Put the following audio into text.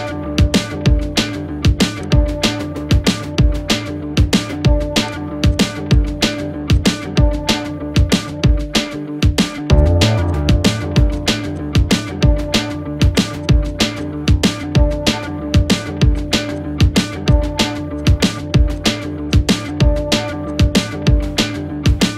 (no speech)